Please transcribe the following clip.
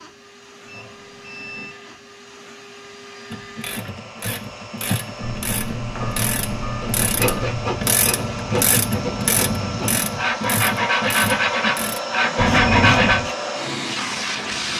(no speech)